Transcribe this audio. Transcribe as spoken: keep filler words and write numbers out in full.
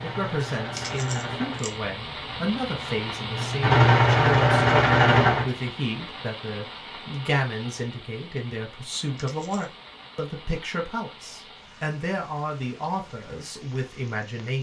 It represents, in a cruder way, another phase of the same struggle with the heat that the gamins indicate in their pursuit of the water of the picture palace. And there are the authors with imagination